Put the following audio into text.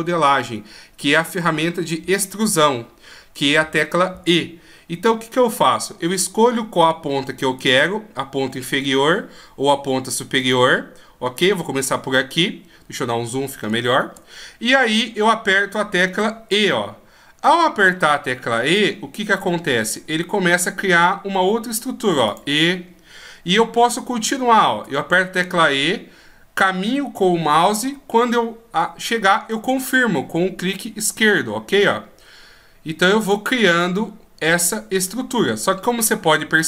modelagem, que é a ferramenta de extrusão, que é a tecla E. Então o que eu faço? Eu escolho qual a ponta que eu quero, a ponta inferior ou a ponta superior, ok? Eu vou começar por aqui, deixa eu dar um zoom, fica melhor. E aí eu aperto a tecla E, ó. Ao apertar a tecla E, o que acontece? Ele começa a criar uma outra estrutura, ó, E. E eu posso continuar, ó. Eu aperto a tecla E, caminho com o mouse, quando eu chegar, eu confirmo com o clique esquerdo, ok? Ó? Então eu vou criando essa estrutura. Só que como você pode perceber,